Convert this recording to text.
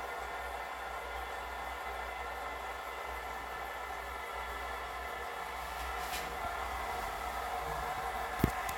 (no speech)